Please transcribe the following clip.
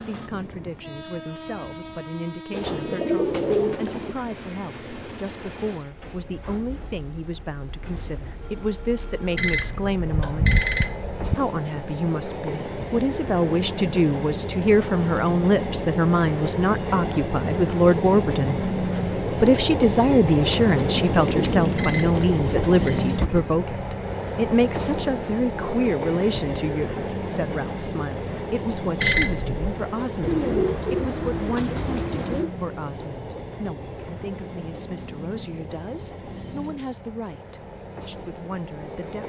These contradictions were themselves but an indication of her trouble, and to cry for help just before was the only thing he was bound to consider. It was this that made him exclaim in a moment, "How unhappy you must be!" What Isabel wished to do was to hear from her own lips that her mind was not occupied with Lord Warburton. But if she desired the assurance, she felt herself by no means at liberty to provoke it. "It makes such a very queer relation to you," said Ralph, smiling. It was what she was doing for Osmond. It was what one had to do for Osmond. "No one can think of me as Mr. Rozier does. No one has the right." With wonder at the depth